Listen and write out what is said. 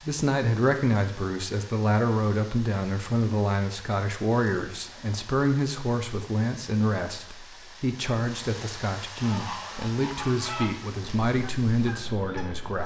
This knight had recognized Bruce as the latter rode up and down in front of the line of Scottish warriors, and spurring his horse with lance in rest, he charged at the Scotch king, and leaped to his feet with his mighty two-handed sword in his grasp.